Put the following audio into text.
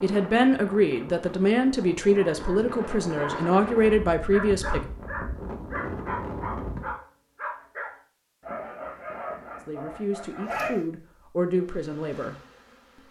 It had been agreed that the demand to be treated as political prisoners inaugurated by previous they refused to eat food or do prison labor.